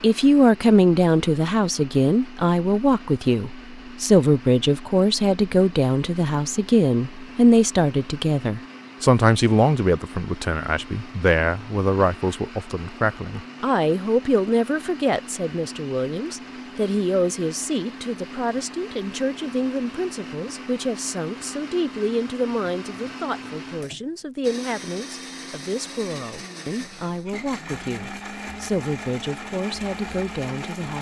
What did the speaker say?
If you are coming down to the house again, I will walk with you." Silverbridge, of course, had to go down to the house again, and they started together. Sometimes he longed to be at the front with Lieutenant Ashby, there where the rifles were often crackling. "I hope he'll never forget," said Mr. Williams, "that he owes his seat to the Protestant and Church of England principles which have sunk so deeply into the minds of the thoughtful portions of the inhabitants of this world. I will walk with you." Silverbridge, of course, had to go down to the house.